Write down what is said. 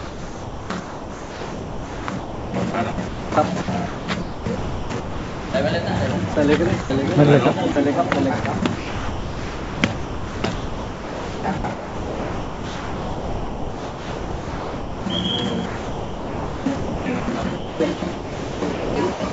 (no speech)